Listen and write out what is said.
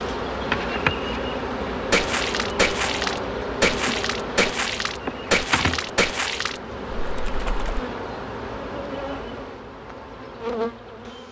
(no speech)